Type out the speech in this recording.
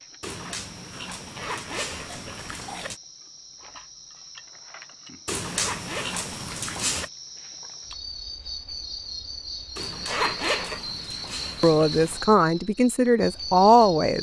Rule of this kind to be considered as always